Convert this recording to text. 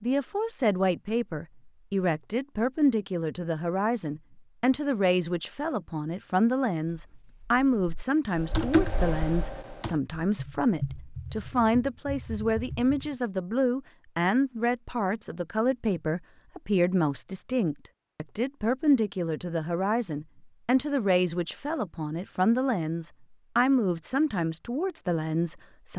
The aforesaid white paper, erected perpendicular to the horizon and to the rays which fell upon it from the lens, I moved sometimes towards the lens, sometimes from it, to find the places where the images of the blue and red parts of the coloured paper appeared most distinct. Erected perpendicular to the horizon and to the rays which fell upon it from the lens, I moved sometimes towards the lens,